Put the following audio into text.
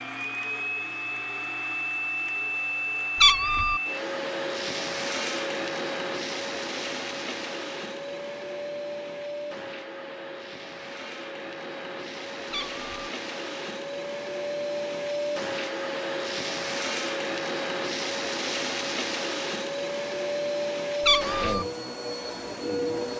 Oh.